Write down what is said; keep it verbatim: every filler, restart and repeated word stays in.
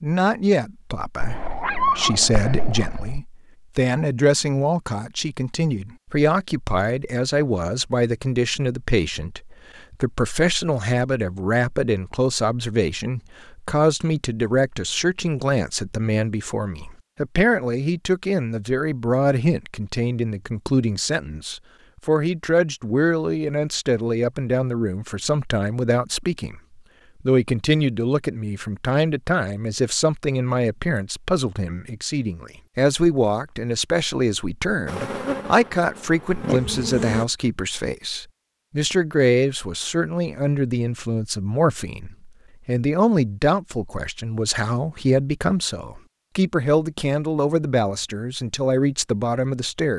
"Not yet, Papa," she said gently. Then, addressing Walcott, she continued, "Preoccupied as I was by the condition of the patient, the professional habit of rapid and close observation caused me to direct a searching glance at the man before me. Apparently he took in the very broad hint contained in the concluding sentence, for he trudged wearily and unsteadily up and down the room for some time without speaking, though he continued to look at me from time to time as if something in my appearance puzzled him exceedingly. As we walked, and especially as we turned, I caught frequent glimpses of the housekeeper's face. Mister Graves was certainly under the influence of morphine, and the only doubtful question was how he had become so. The keeper held the candle over the balusters until I reached the bottom of the stairs.